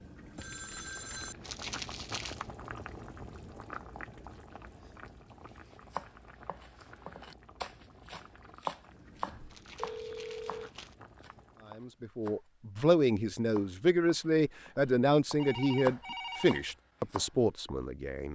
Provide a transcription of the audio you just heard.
Before blowing his nose vigorously and announcing that he had finished up the sportsman again.